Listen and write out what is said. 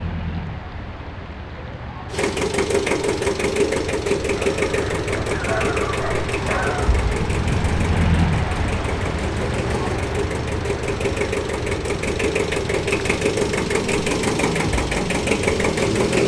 (no speech)